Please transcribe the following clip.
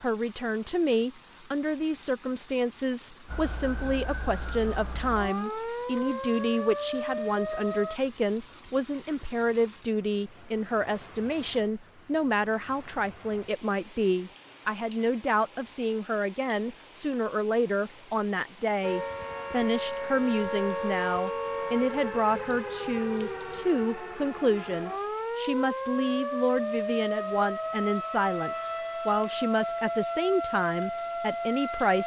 Her return to me, under these circumstances, was simply a question of time. Any duty which she had once undertaken was an imperative duty in her estimation, no matter how trifling it might be. I had no doubt of seeing her again, sooner or later, on that day. Finished her musings now, and it had brought her to 2 conclusions. She must leave Lord Vivianne at once and in silence, while she must at the same time, at any price,